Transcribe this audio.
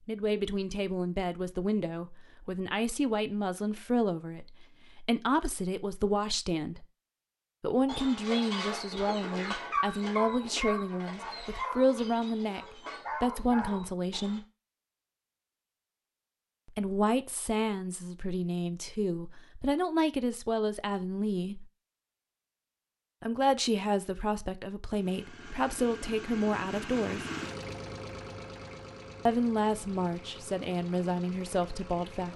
Midway between table and bed was the window, with an icy white muslin frill over it, and opposite it was the washstand. But one can dream just as well in them as in lovely trailing ones with frills around the neck. That's one consolation. And White Sands is a pretty name, too, but I don't like it as well as Avonlea. I'm glad she has the prospect of a playmate. Perhaps it'll take her more out of doors. 11 last March, said Anne, resigning herself to bald facts.